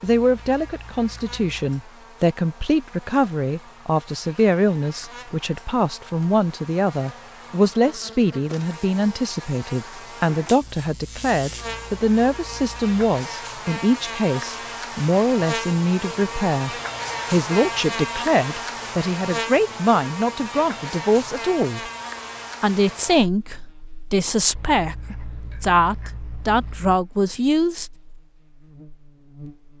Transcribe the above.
They were of delicate constitution, their complete recovery after severe illness, which had passed from one to the other, was less speedy than had been anticipated, and the doctor had declared that the nervous system was, in each case, more or less in need of repair. His lordship declared that he had a great mind not to grant the divorce at all. And they suspect that that drug was used?